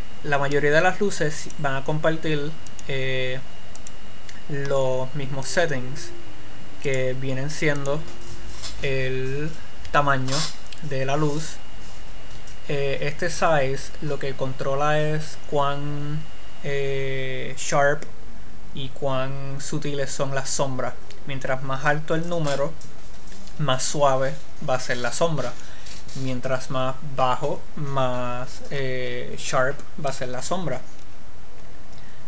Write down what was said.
La mayoría de las luces van a compartir los mismos settings, que vienen siendo el tamaño de la luz. Este size lo que controla es cuán sharp y cuán sutiles son las sombras. Mientras más alto el número, más suave va a ser la sombra. Mientras más bajo, más sharp va a ser la sombra.